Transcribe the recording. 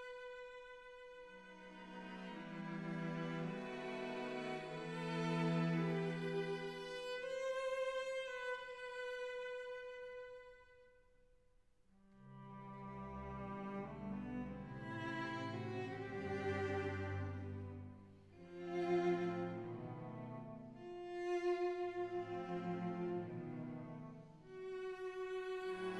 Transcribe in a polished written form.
(no speech)